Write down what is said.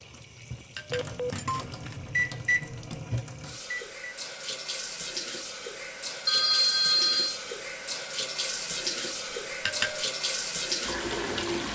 (no speech)